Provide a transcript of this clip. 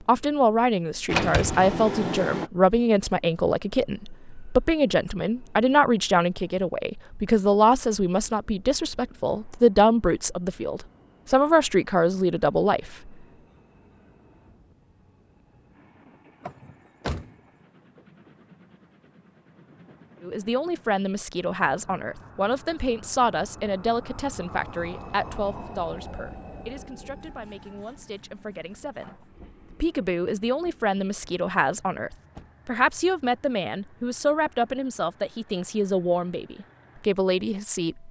Often while riding the streetcars, I felt a germ rubbing against my ankle like a kitten. But being a gentleman, I did not reach down and kick it away, because the law says we must not be disrespectful to the dumb brutes of the field. Some of our streetcars lead a double life. Is the only friend the mosquito has on Earth. One of them paints sawdust in a delicatessen factory at $12 per. It is constructed by making one stitch and forgetting 7. Peekaboo is the only friend the mosquito has on Earth. Perhaps you have met the man who is so wrapped up in himself that he thinks he is a warm baby. Gave a lady his seat